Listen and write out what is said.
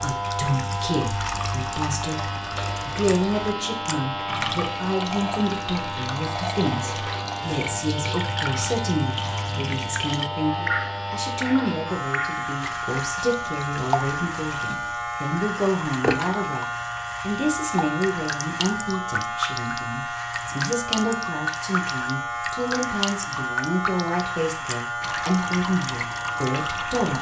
don't care, Master. Glaring at the chipmunk, who eyed him from the corner of the fence. Yes, yes, of course, certainly, Ruby responded faintly, as she turned and led the way to the big horse Dick carried all waiting for him. Then we'll go home right away. And this is Mary, Ray, and Aunt Rita, she went on, as Mrs. Kendall crouched and clung, tool in hands, belonging to a white-faced girl, and holding her, Bert, Dora,